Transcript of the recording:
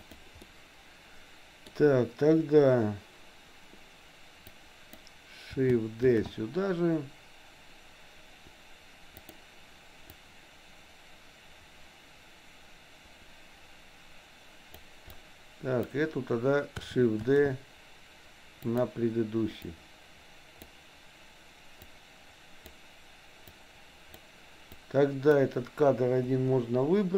Так, тогда Shift-D сюда же. Так, эту тогда Shift-D на предыдущий. Тогда этот кадр один можно выбрать.